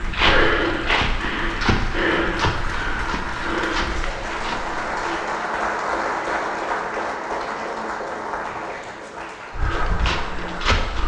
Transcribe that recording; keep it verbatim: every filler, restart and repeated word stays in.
(no speech)